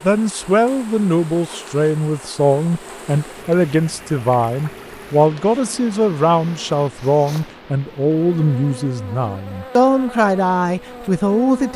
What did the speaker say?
Then swell the noble strain with song and elegance divine, while goddesses around shall throng, and all the muses nine. "Gone," cried I, "with all the